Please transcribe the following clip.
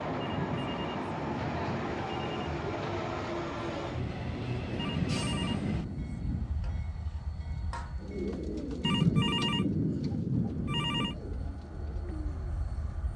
(no speech)